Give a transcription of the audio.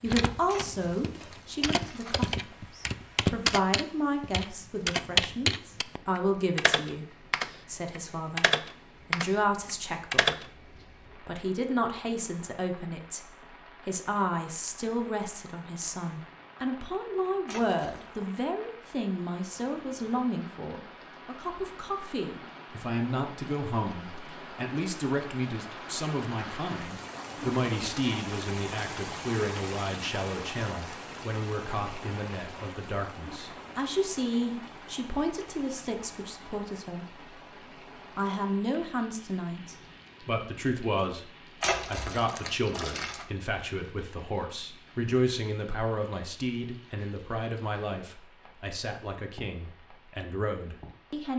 You have also," she looked to the coffee cups, "provided my guests with refreshments?" "I will give it to you," said his father, and drew out his cheque book. But he did not hasten to open it. His eyes still rested on his son. "And upon my word, the very thing my soul was longing for, a cup of coffee." "If I am not to go home, at least direct me to some of my kind." The mighty steed was in the act of clearing a wide shallow channel, when we were caught in the net of the darkness. "As you see," she pointed to the sticks which supported her, "I have no hands tonight." But the truth was, I forgot the children, infatuate with the horse. Rejoicing in the power of my steed and in the pride of my life, I sat like a king and rode.